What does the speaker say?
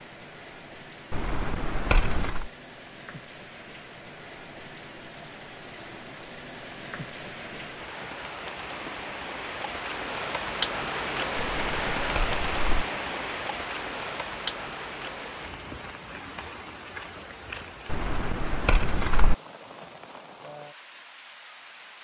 (no speech)